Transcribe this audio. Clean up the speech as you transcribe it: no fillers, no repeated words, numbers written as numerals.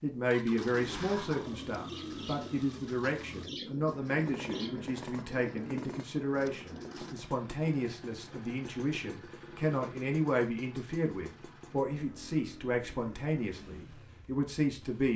It may be a very small circumstance, but it is the direction and not the magnitude which is to be taken into consideration. The spontaneousness of the intuition cannot in any way be interfered with, for if it ceased to act spontaneously, it would cease to be